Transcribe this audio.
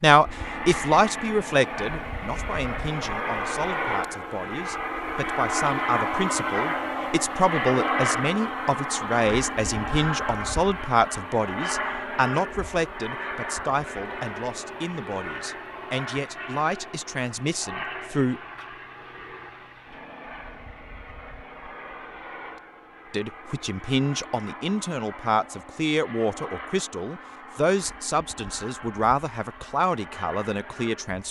Now, if light be reflected, not by impinging on solid parts of bodies, but by some other principle, it's probable that as many of its rays as impinge on the solid parts of bodies are not reflected but stifled and lost in the bodies, and yet light is transmitted through which impinge on the internal parts of clear water or crystal. Those substances would rather have a cloudy colour than a clear transparent